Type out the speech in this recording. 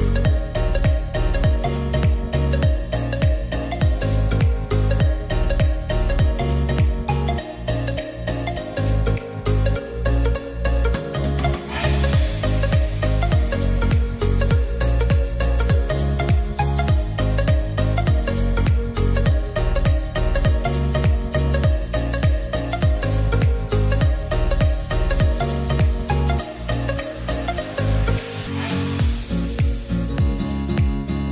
(no speech)